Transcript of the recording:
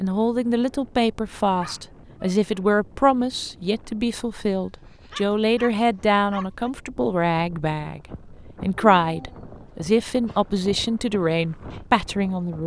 and holding the little paper fast, as if it were a promise yet to be fulfilled, Jo laid her head down on a comfortable rag bag and cried, as if in opposition to the rain pattering on the roof.